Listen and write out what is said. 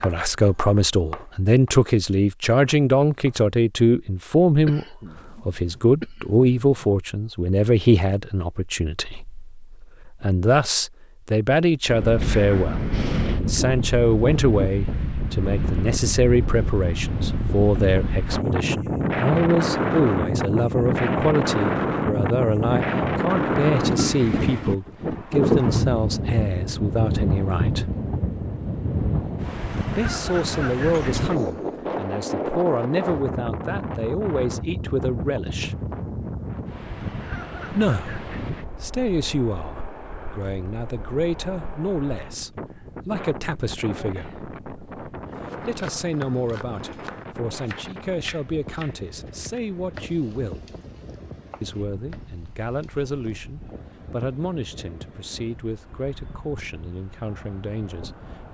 Carrasco promised all, and then took his leave, charging Don Quixote to inform him of his good or evil fortunes whenever he had an opportunity. And thus they bade each other farewell, and Sancho went away to make the necessary preparations for their expedition. I was always a lover of equality, brother, and I can't bear to see people give themselves airs without any right. The best sauce in the world is hunger, and as the poor are never without that, they always eat with a relish. No, stay as you are, growing neither greater nor less, like a tapestry figure. Let us say no more about it, for Sanchica shall be a countess, say what you will. His worthy and gallant resolution, but admonished him to proceed with greater caution in encountering dangers,